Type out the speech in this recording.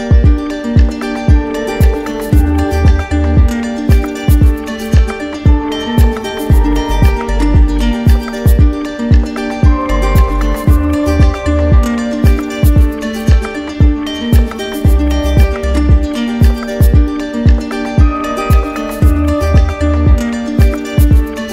(no speech)